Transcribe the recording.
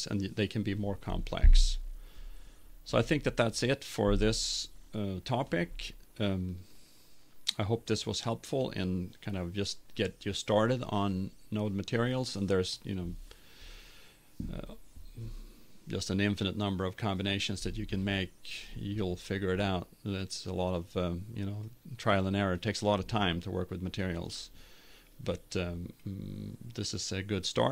and they can be more complex. So I think that that's it for this topic. I hope this was helpful in kind of just get you started on node materials, and there's just an infinite number of combinations that you can make. You'll figure it out. It's a lot of trial and error. It takes a lot of time to work with materials, but this is a good start.